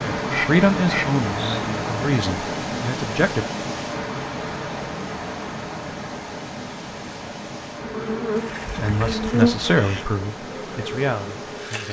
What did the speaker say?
Freedom is owned by reason, and it's objective. And must necessarily prove its reality.